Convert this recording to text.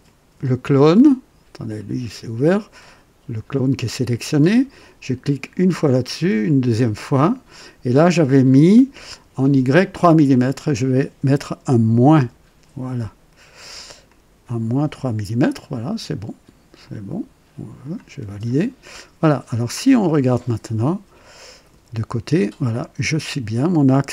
le clone. Attendez, lui, c'est ouvert. Le clone qui est sélectionné. Je clique une fois là-dessus, une deuxième fois. Et là, j'avais mis en Y 3 mm. Je vais mettre un moins. Voilà. Un moins 3 mm. Voilà, c'est bon. C'est bon. Voilà, je vais valider. Voilà. Alors, si on regarde maintenant de côté, voilà, je suis bien. Mon axe